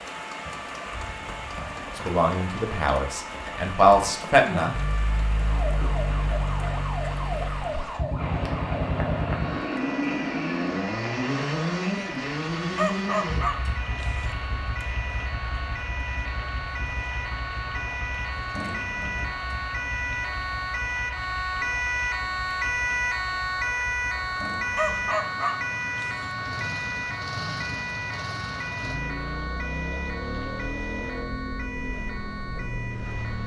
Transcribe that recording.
belonging to the palace, and whilst Fetnah